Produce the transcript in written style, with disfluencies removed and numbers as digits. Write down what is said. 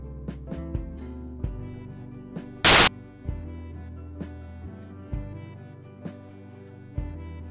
(no speech)